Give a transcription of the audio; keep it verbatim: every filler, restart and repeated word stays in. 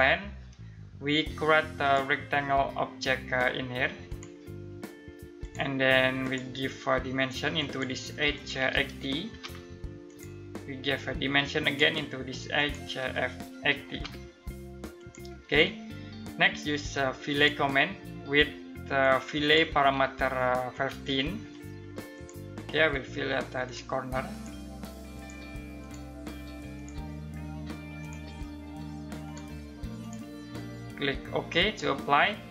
When we create a rectangle object uh, in here, and then we give a dimension into this edge uh, eighty. We give a dimension again into this edge uh, F eighty. Okay. Next, use uh, fillet command with uh, fillet parameter uh, fifteen. Okay, I will fill at uh, this corner. Click OK to apply.